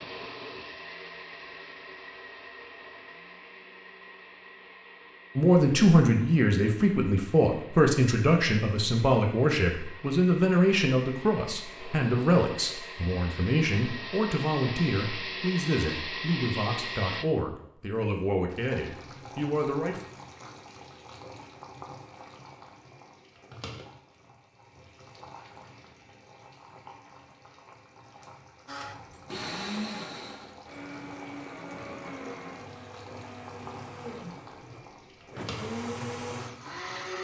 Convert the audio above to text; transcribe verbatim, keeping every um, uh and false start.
For more than two hundred years they frequently fought. First introduction of the symbolic worship was in the veneration of the cross and of relics. For more information or to volunteer, please visit LibriVox dot org. The Earl of Warwick added, "You are the right..."